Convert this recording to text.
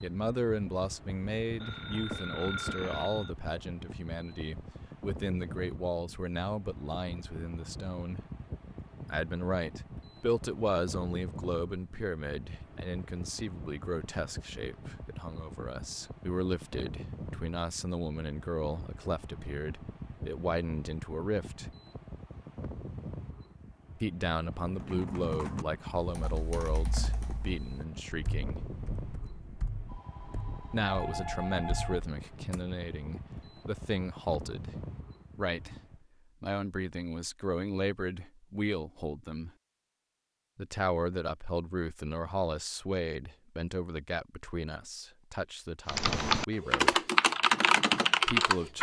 Yet Mother and Blossoming Maid, Youth and Oldster, all of the pageant of humanity within the great walls were now but lines within the stone. I had been right. Built it was only of globe and pyramid, an inconceivably grotesque shape that hung over us. We were lifted. Between us and the woman and girl, a cleft appeared. It widened into a rift. Beat down upon the blue globe like hollow metal worlds, beaten and shrieking. Now it was a tremendous rhythmic cannonading. The thing halted. Right. My own breathing was growing labored. We'll hold them. The tower that upheld Ruth and Norhalis swayed, bent over the gap between us, touched the top. We rode. People of